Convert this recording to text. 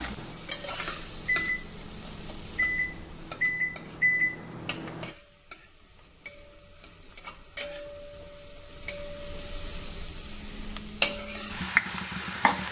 (no speech)